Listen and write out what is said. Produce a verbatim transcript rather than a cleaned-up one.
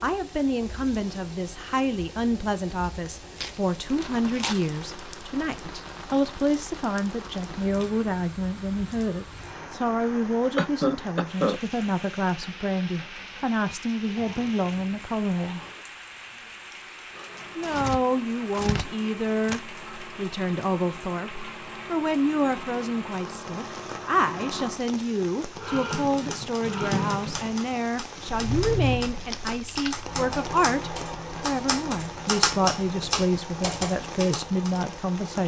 I have been the incumbent of this highly unpleasant office for two hundred years tonight. I was pleased to find that Jack knew a good argument when he heard it, so I rewarded his intelligence with another glass of brandy, and asked him if he had been long in the colony. "No, you won't either," returned Oglethorpe, "for when you are frozen quite stiff, I shall send you to a cold storage warehouse, and there shall you remain an icy work of art forevermore." He was slightly displeased with her for that first midnight conversation.